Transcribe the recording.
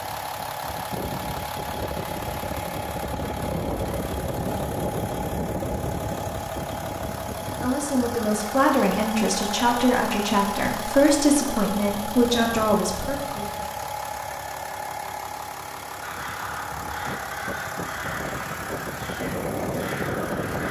Listen with the most flattering interest to chapter after chapter. First disappointment, which after all was perfect.